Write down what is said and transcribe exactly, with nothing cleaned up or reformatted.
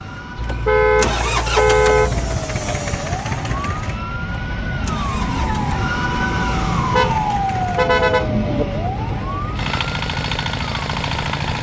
(no speech)